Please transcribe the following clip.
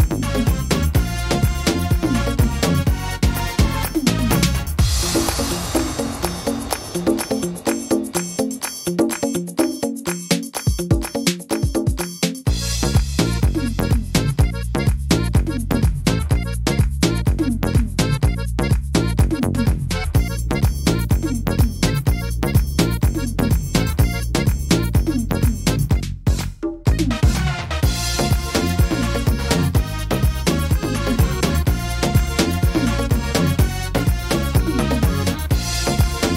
(no speech)